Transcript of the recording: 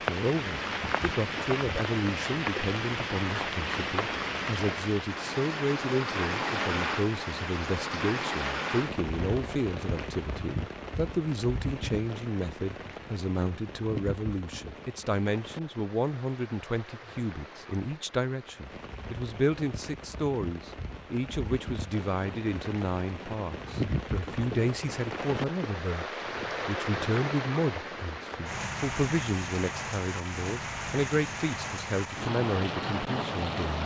Moreover, the doctrine of evolution dependent upon this principle has exerted so great an influence upon the process of investigation, thinking in all fields of activity, that the resulting change in method has amounted to a revolution. Its dimensions were 120 cubits in each direction. It was built in 6 stories, each of which was divided into 9 parts. For a few days he set forth another bird, which returned with mud on its feet. Full provisions were next carried on board, and a great feast was held to commemorate the completion of the